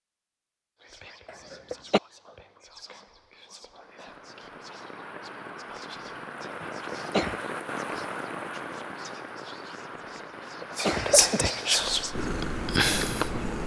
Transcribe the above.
(no speech)